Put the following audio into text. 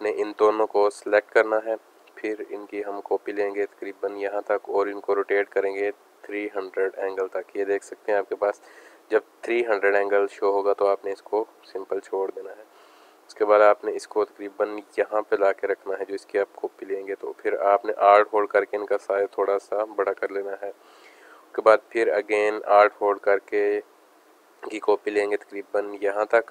इन दोनों को सिलेक्ट करना है, फिर इनकी हम कॉपी लेंगे तकरीबन यहाँ तक और इनको रोटेट करेंगे 300 एंगल तक। ये देख सकते हैं आपके पास जब 300 एंगल शो होगा तो आपने इसको सिंपल छोड़ देना है। उसके बाद आपने इसको तकरीबन यहाँ पे ला के रखना है जो इसकी आप कॉपी लेंगे, तो फिर आपने आर्ट होल्ड करके इनका साइज थोड़ा सा बड़ा कर लेना है। उसके बाद फिर अगेन आर्ट होल्ड करके की कॉपी लेंगे तकरीबन यहाँ तक।